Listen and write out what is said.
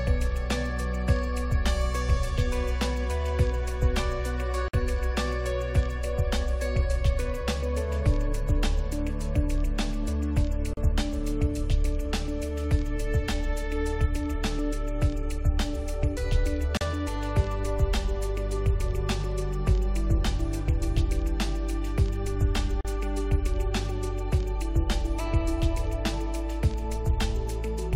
(no speech)